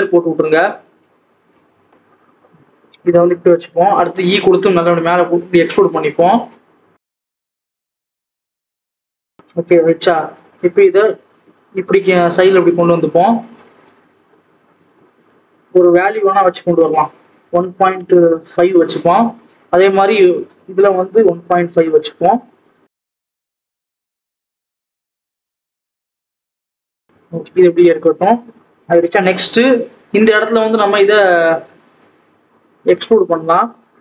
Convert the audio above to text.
போட்டு விட்டுருங்க. இதை வந்து இப்படி வச்சுப்போம். அடுத்து ஈ கொடுத்து நல்லா மேலே போட்டு எக்ஸ்ட்ரூட் பண்ணிப்போம். ஓகே வச்சா இப்போ இதை இப்படி சைடில் இப்படி கொண்டு வந்துப்போம். ஒரு வேல்யூ வேணால் வச்சு கொண்டு வரலாம். 1.5 வச்சுப்போம். அதே மாதிரி இதில் வந்து 1.5 வச்சுப்போம். ஓகே இது எப்படியே இருக்கட்டும். ஆயிடுச்சா. நெக்ஸ்ட்டு இந்த இடத்துல வந்து நம்ம இதை எக்ஸ்ட்ரூட் பண்ணலாம்.